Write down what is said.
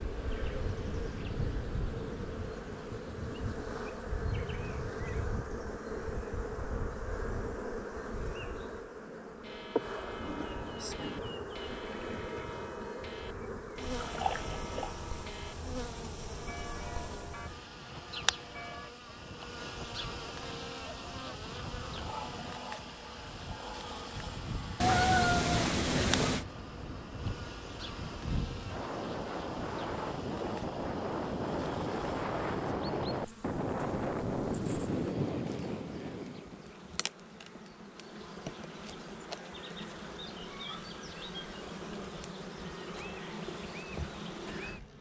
(no speech)